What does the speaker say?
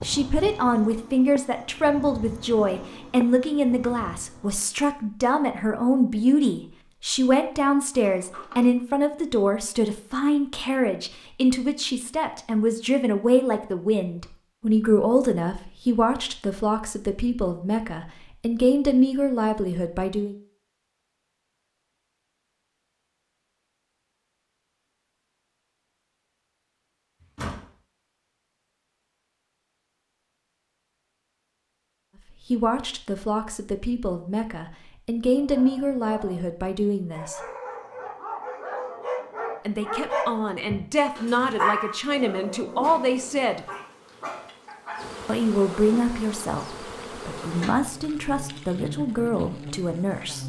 She put it on with fingers that trembled with joy, and looking in the glass, was struck dumb at her own beauty. She went downstairs, and in front of the door stood a fine carriage, into which she stepped and was driven away like the wind. When he grew old enough, he watched the flocks of the people of Mecca, and gained a meager livelihood by doing this. And they kept on, and Death nodded like a Chinaman to all they said. But you will bring up yourself, but you must entrust the little girl to a nurse.